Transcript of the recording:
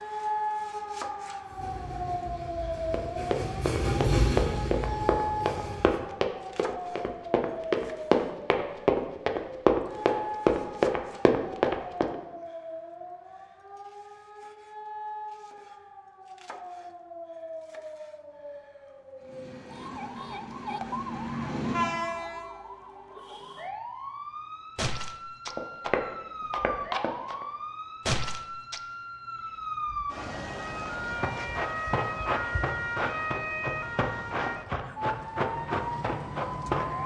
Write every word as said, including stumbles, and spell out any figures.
(no speech)